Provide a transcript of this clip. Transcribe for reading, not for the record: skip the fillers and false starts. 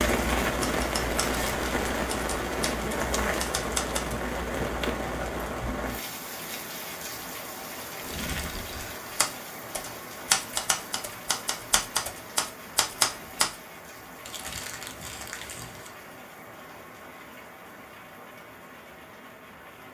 (no speech)